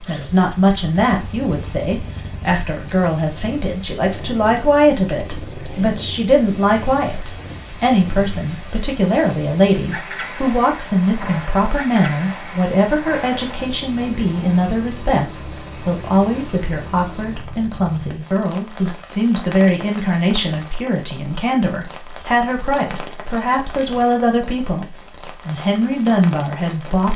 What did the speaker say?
There's not much in that, you would say. After a girl has fainted, she likes to lie quiet a bit. But she didn't lie quiet. Any person, particularly a lady, who walks in this improper manner, whatever her education may be in other respects, will always appear awkward and clumsy. The girl, who seemed the very incarnation of purity and candor, had her price, perhaps as well as other people, and Henry Dunbar had bought